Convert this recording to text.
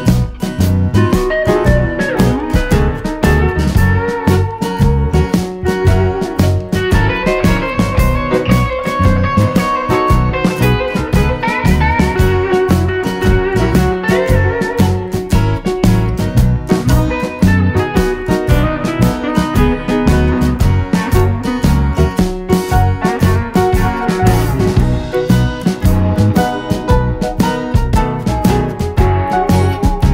(no speech)